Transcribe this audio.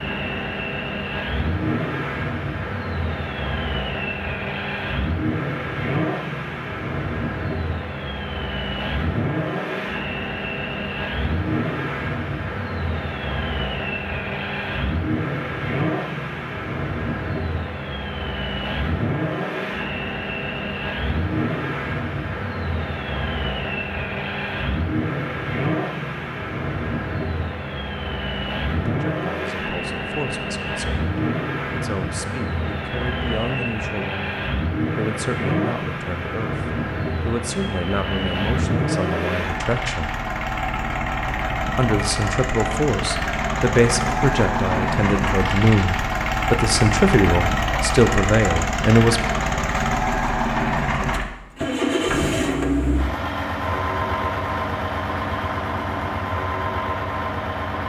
Certainly not return to Earth. It would certainly not remain motionless on the line of traction. Under the centripetal force, the base of the projectile tended toward the moon, but the centrifugal still prevailed, and it was